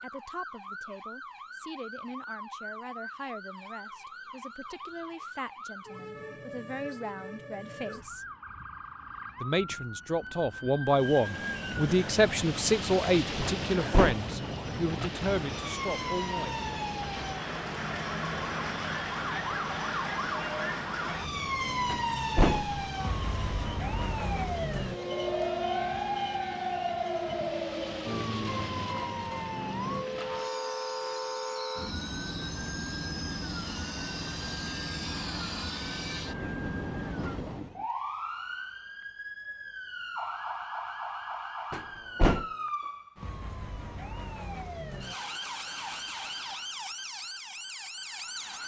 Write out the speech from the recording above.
At the top of the table, seated in an armchair rather higher than the rest, was a particularly fat gentleman with a very round, red face. The matrons dropped off one by one, with the exception of 6 or 8 particular friends who were determined to stop all night.